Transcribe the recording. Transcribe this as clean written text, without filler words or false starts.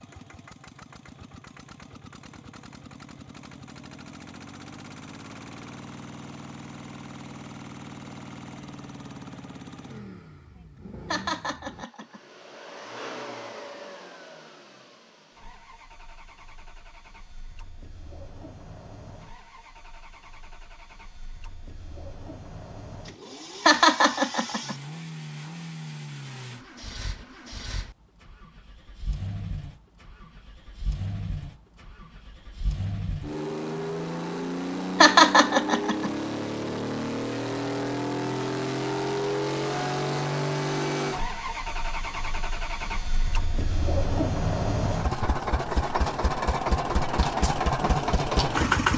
(no speech)